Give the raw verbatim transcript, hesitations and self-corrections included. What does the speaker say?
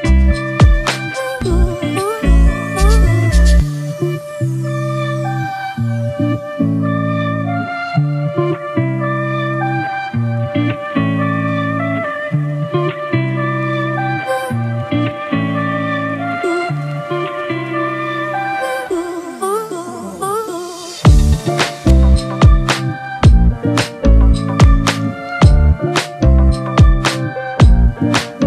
(no speech)